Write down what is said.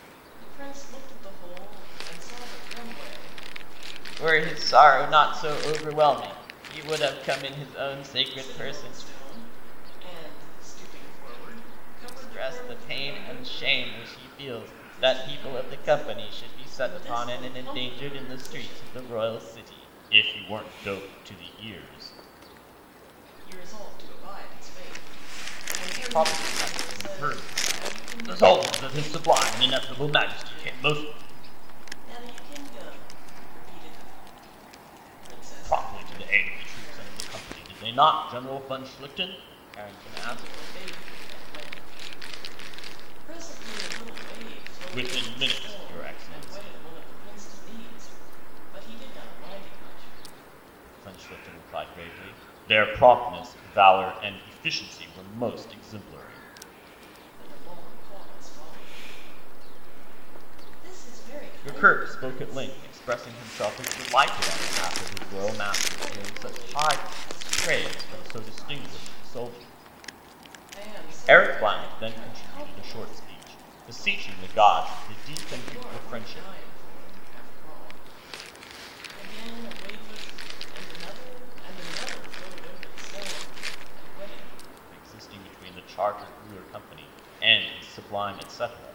Prince looked at the hole and saw that one way, were his sorrow not so overwhelming, he would have come in his own sacred person, and, stooping forward, express the pain and shame which he feels that people of the company should be set upon and endangered in the streets of the royal city. If you weren't doped to the ears. He resolved to abide his fate. Probably the sultans of his sublime and ineffable majesty came most and the kingdom, repeated Princess. Promptly to the aid of the troops and of the company, did they not, General von Schlichten? Harrington asked. Within minutes, Your Excellency. But he did not mind it much. Von Schlichten replied gravely. Their promptness, valor, and efficiency were most exemplary. The Kirk spoke at length, expressing himself as delighted on behalf of his royal master hearing such high praise from so distinguished a soldier. Eric Blount then contributed a short speech, beseeching the gods for the deep and beautiful friendship. Existing between the chartered ruler company and his sublime, etc.,